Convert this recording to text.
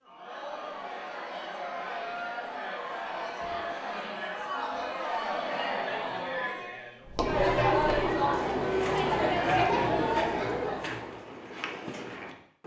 (no speech)